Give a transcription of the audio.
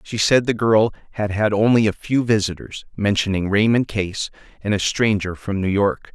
She said the girl had had only a few visitors, mentioning Raymond Case and a stranger from New York.